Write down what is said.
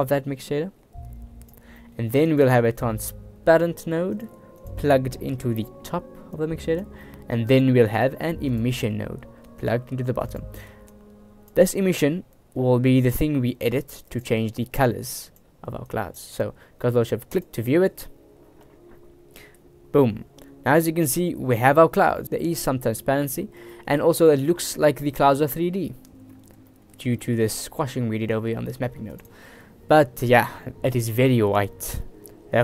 of that mixture, and then we'll have a transparent node plugged into the top of the mixture, and then we'll have an emission node plugged into the bottom. This emission will be the thing we edit to change the colors of our clouds. So Ctrl+Shift+click to view it. Boom. Now as you can see, we have our clouds. There is some transparency, and also it looks like the clouds are 3D due to the squashing we did over here on this mapping node. But yeah, it is very white.